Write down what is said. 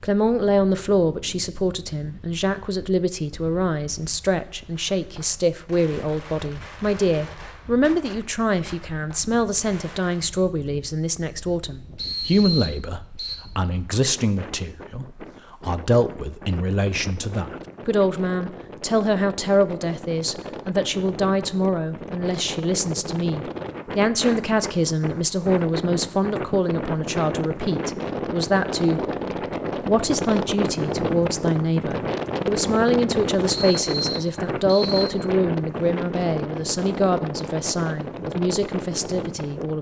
Clement lay on the floor, but she supported him, and Jacques was at liberty to arise and stretch and shake his stiff, weary old body. "My dear, remember that you try, if you can, smell the scent of dying strawberry leaves in this next autumn." Human labour and existing material are dealt with in relation to that. "Good old man, tell her how terrible death is, and that she will die tomorrow, unless she listens to me." The answer in the catechism that Mr. Horner was most fond of calling upon a child to repeat was that to "What is thy duty towards thy neighbour?" They were smiling into each other's faces, as if that dull vaulted room in the grim Abbaye were the sunny gardens of Versailles, with music and festivity all